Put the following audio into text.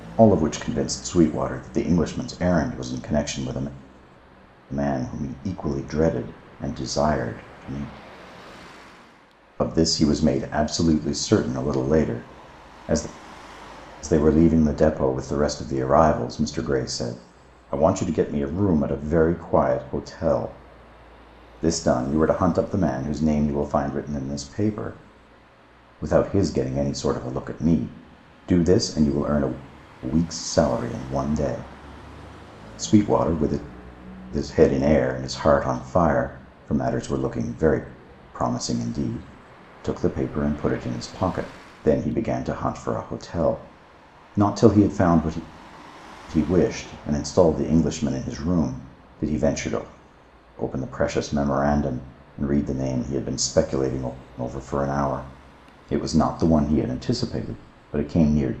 all of which convinced Sweetwater that the Englishman's errand was in connection with a man whom he equally dreaded and desired to meet. Of this he was made absolutely certain a little later. As they were leaving the depot with the rest of the arrivals, Mr. Grey said, "I want you to get me a room at a very quiet hotel. This done, you are to hunt up the man whose name you will find written in this paper, without his getting any sort of a look at me. Do this, and you will earn a week's salary in 1 day." Sweetwater, with his head in air and his heart on fire, for matters were looking very promising indeed, took the paper and put it in his pocket. Then he began to hunt for a hotel. Not till he had found what he wished and installed the Englishman in his room did he venture to open the precious memorandum and read the name he had been speculating over for an hour. It was not the one he had anticipated, but it came near